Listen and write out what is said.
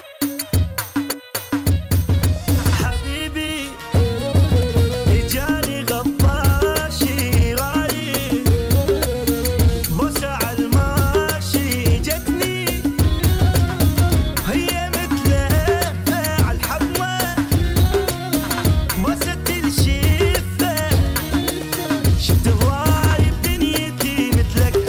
(no speech)